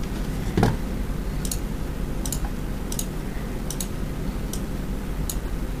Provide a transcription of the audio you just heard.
(no speech)